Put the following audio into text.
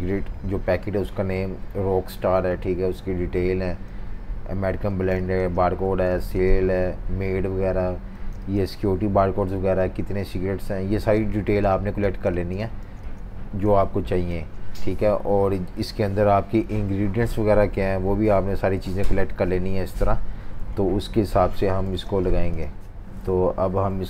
जो पैकेट है उसका नेम रॉक स्टार है, ठीक है, उसकी डिटेल है, अमेरिकन ब्लेंड है, बारकोड है, सेल है, मेड वगैरह, ये सिक्योरिटी बारकोड्स वगैरह, कितने सिगरेट्स हैं, ये सारी डिटेल आपने कलेक्ट कर लेनी है जो आपको चाहिए, ठीक है। और इसके अंदर आपकी इंग्रेडिएंट्स वगैरह क्या हैं वो भी आपने सारी चीज़ें कलेक्ट कर लेनी है इस तरह, तो उसके हिसाब से हम इसको लगाएंगे। तो अब हम